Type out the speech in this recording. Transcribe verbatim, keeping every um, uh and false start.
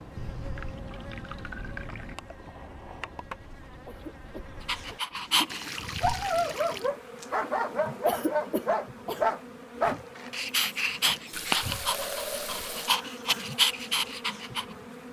(no speech)